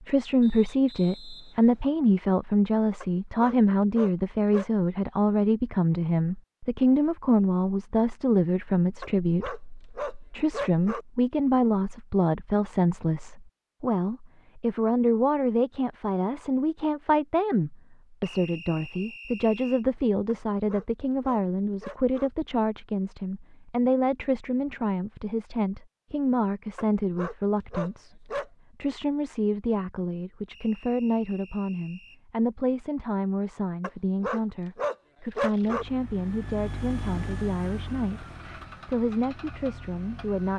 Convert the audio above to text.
Tristram perceived it, and the pain he felt from jealousy taught him how dear the fair Isoude had already become to him. The kingdom of Cornwall was thus delivered from its tribute. Tristram, weakened by loss of blood, fell senseless. "Well, if we're underwater they can't fight us and we can't fight them," asserted Dorothy. The judges of the field decided that the King of Ireland was acquitted of the charge against him, and they led Tristram in triumph to his tent. King Mark assented with reluctance. Tristram received the accolade which conferred knighthood upon him, and the place and time were assigned for the encounter. Could find no champion who dared to encounter the Irish knight, till his nephew Tristram, who had not